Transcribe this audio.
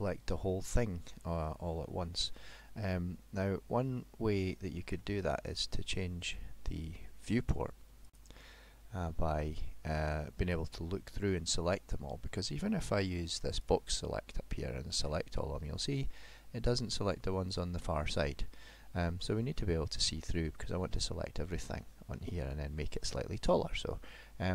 select the whole thing all at once. Now one way that you could do that is to change the viewport by being able to look through and select them all, because even if I use this box select up here and select all of them, you'll see it doesn't select the ones on the far side. So we need to be able to see through, because I want to select everything on here and then make it slightly taller. So